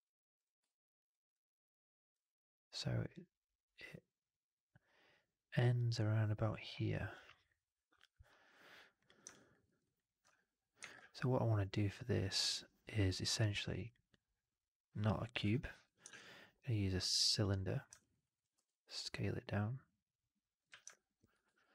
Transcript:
So it ends around about here. So what I want to do for this is essentially not a cube. I'm going to use a cylinder, scale it down.